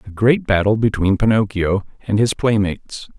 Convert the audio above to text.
A great battle between Pinocchio and his playmates.